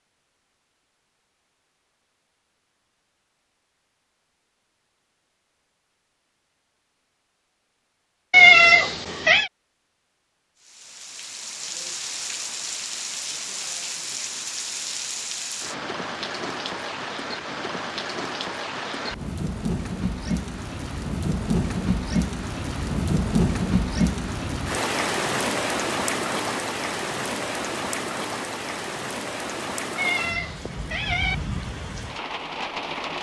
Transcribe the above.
(no speech)